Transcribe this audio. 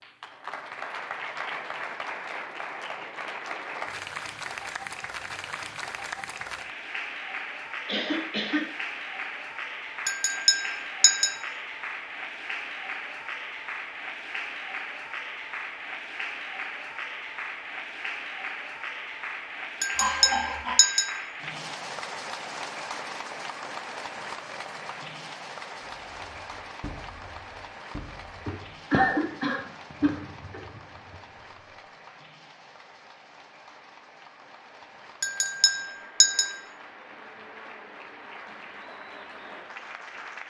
(no speech)